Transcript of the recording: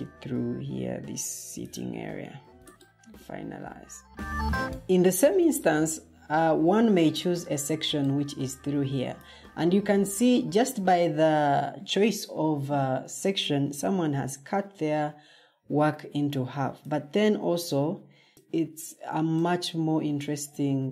through here, this seating area. Finalize. In the same instance, one may choose a section which is through here, and you can see just by the choice of section, someone has cut their work into half. But then also it's a much more interesting